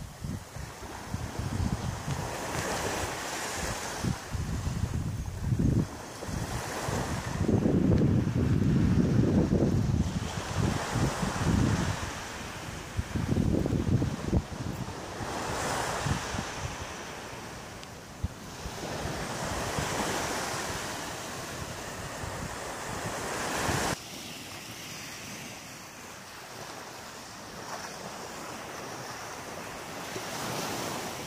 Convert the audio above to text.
(no speech)